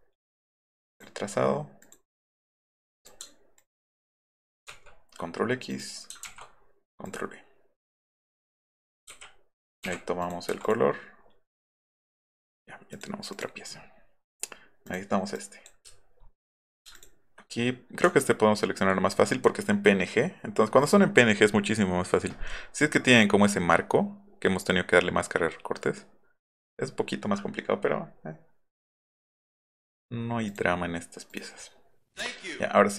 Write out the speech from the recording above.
el trazado, control X, control E. Ahí tomamos el color. Ya tenemos otra pieza. Ahí estamos Aquí creo que podemos seleccionar más fácil porque está en PNG. Entonces cuando son en PNG es muchísimo más fácil. Si es que tienen como ese marco que hemos tenido que darle máscara de recortes, es un poquito más complicado, pero no hay drama en estas piezas. Ya, ahora sí.